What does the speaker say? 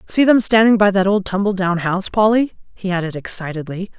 See them standing by that old tumble-down house, Polly?" he added excitedly,